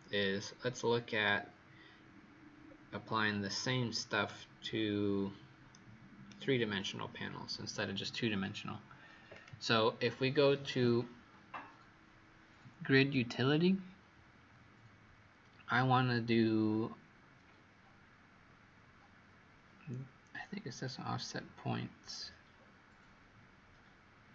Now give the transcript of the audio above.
is let's look at applying the same stuff to three-dimensional panels instead of just two-dimensional. So if we go to grid utility, I want to do, I think it says offset points.